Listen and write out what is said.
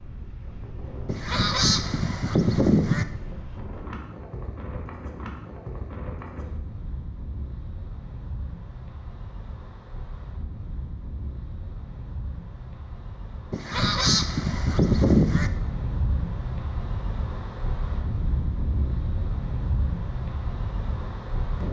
(no speech)